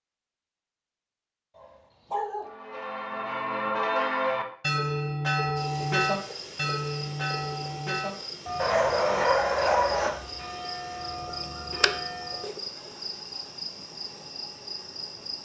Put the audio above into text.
(no speech)